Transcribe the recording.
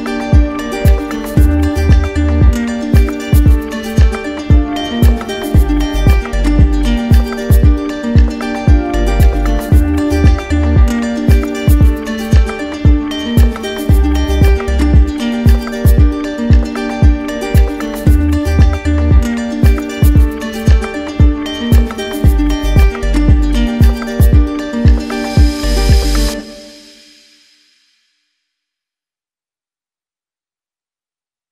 (no speech)